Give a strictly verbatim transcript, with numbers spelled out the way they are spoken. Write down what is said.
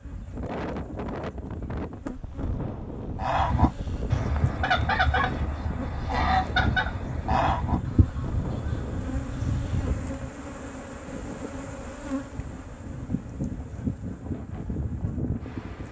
(no speech)